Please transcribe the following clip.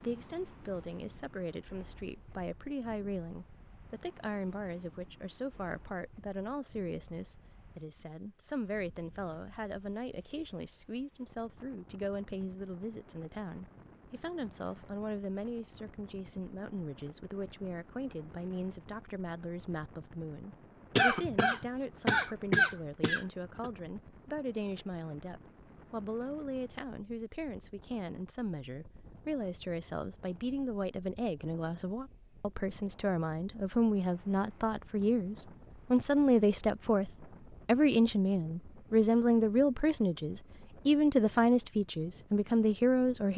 The extensive building is separated from the street by a pretty high railing, the thick iron bars of which are so far apart that in all seriousness, it is said, some very thin fellow had of a night occasionally squeezed himself through to go and pay his little visits in the town. He found himself on one of the many circumjacent mountain ridges with which we are acquainted by means of Dr. Madler's map of the moon. Within, down it sunk perpendicularly into a cauldron about a Danish mile in depth, while below lay a town whose appearance we can, in some measure, realize to ourselves by beating the white of an egg in a glass of water. All persons to our mind, of whom we have not thought for years, when suddenly they step forth, every inch a man, resembling the real personages, even to the finest features, and become the heroes or